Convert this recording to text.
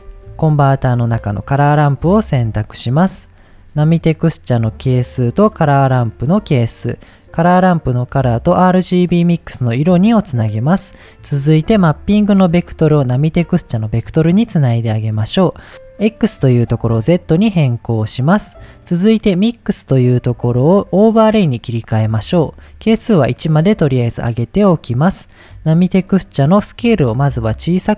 コンバーターの中のカラーランプを選択します。波テクスチャの係数とカラーランプの係数、カラーランプのカラーと RGB ミックスの色にをつなげます。続いてマッピングのベクトルを波テクスチャのベクトルにつないであげましょう。X というところを Z に変更します。続いてミックスというところをオーバーレイに切り替えましょう。係数は1までとりあえず上げておきます。波テクスチャのスケールをまずは小さ